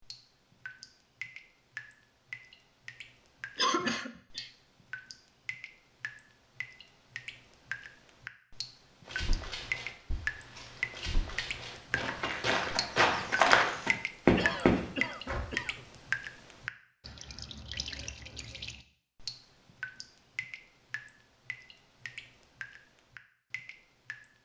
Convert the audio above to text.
(no speech)